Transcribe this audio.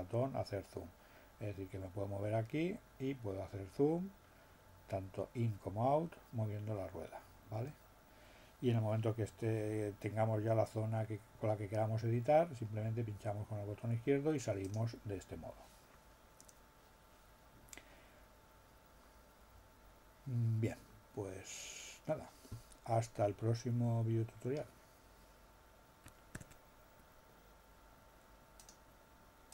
ratón hacer zoom. Es decir, que me puedo mover aquí y puedo hacer zoom, tanto in como out, moviendo la rueda, ¿vale? Y en el momento que tengamos ya la zona con la que queramos editar, simplemente pinchamos con el botón izquierdo y salimos de este modo. Bien, pues nada, hasta el próximo video tutorial.